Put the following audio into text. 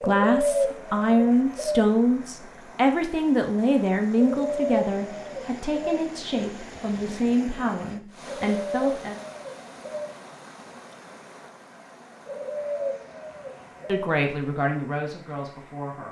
Glass, iron, stones, everything that lay there mingled together had taken its shape from the same power and felt as gravely regarding the rows of girls before her.